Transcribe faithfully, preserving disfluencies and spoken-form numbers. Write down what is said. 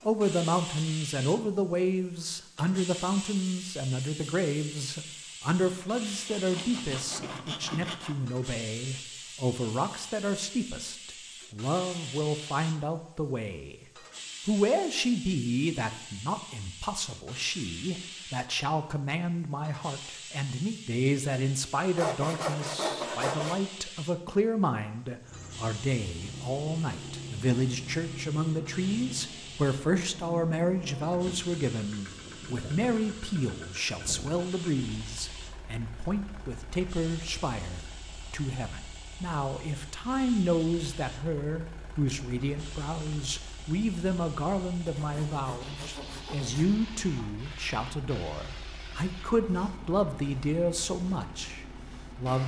Over the mountains and over the waves, under the fountains and under the graves, under floods that are deepest, which Neptune obey, over rocks that are steepest, love will find out the way. Whoe'er she be, that not impossible she, that shall command my heart, and meet days that in spite of darkness, by the light of a clear mind, are day all night. The village church among the trees, where first our marriage vows were given, with merry peals shall swell the breeze, and point with taper spire to heaven. Now, if time knows that her, whose radiant brows weave them a garland of my vows, as you too shalt adore, I could not love thee, dear, so much, love